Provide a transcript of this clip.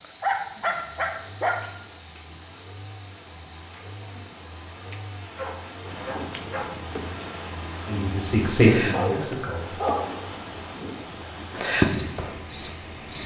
Music set in Mexico.